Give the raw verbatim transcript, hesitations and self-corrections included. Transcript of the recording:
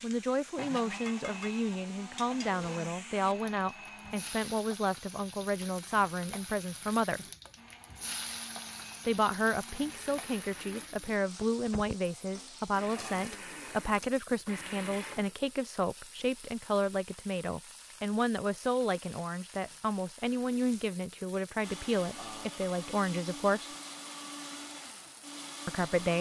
When the joyful emotions of reunion had calmed down a little, they all went out and spent what was left of Uncle Reginald's sovereign in presents for Mother. They bought her a pink silk handkerchief, a pair of blue and white vases, a bottle of scent, a packet of Christmas candles, and a cake of soap, shaped and colored like a tomato, and one that was so like an orange that almost anyone you had given it to would have tried to peel it, if they liked oranges, of course. For Carpet Day,